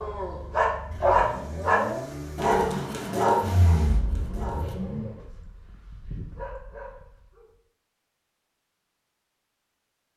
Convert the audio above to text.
(no speech)